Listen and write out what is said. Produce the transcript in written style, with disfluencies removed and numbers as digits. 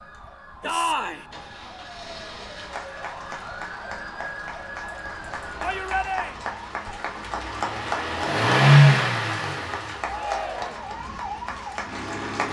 Die! Are you ready?